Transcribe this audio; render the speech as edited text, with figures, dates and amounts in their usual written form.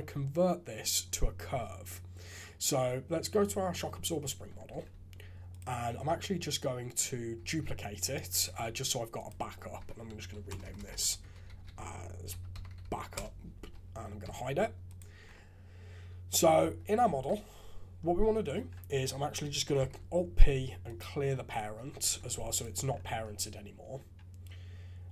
convert this to a curve. So let's go to our shock absorber spring model, and I'm actually just going to duplicate it just so I've got a backup, and I'm just going to rename this as backup, and I'm going to hide it. So in our model, what we want to do is I'm actually just going to Alt-P and clear the parent as well, so it's not parented anymore.